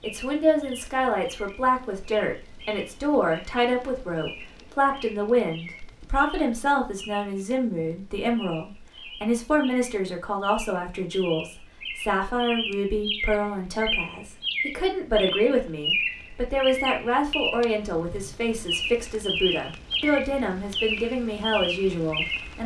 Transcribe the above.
Its windows and skylights were black with dirt, and its door, tied up with rope, flapped in the wind. The prophet himself is known as Zimrud, the emerald, and his 4 ministers are called also after jewels: sapphire, ruby, pearl, and topaz. He couldn't but agree with me, but there was that wrathful Oriental with his face as fixed as a Buddha. Duodenum has been giving me hell as usual,